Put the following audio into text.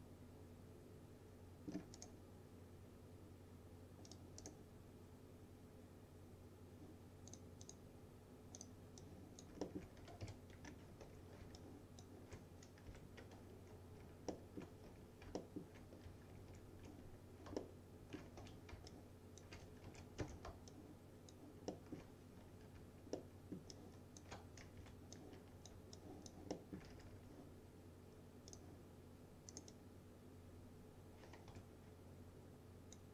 (no speech)